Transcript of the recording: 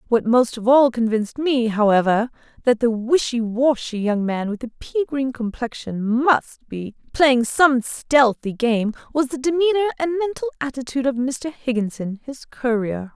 What most of all convinced me, however, that the wishy-washy young man with the pea-green complexion must be playing some stealthy game was the demeanor and mental attitude of Mr. Higginson, his courier.